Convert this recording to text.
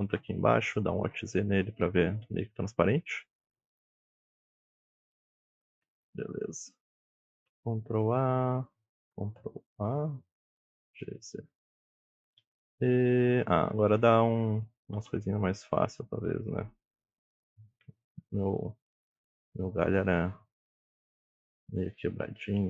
ponto aqui embaixo, dá um Alt Z nele para ver meio que transparente. Beleza. Ctrl A, GC. Agora dá umas coisinhas mais fáceis, talvez, né? Meu galho era meio quebradinho.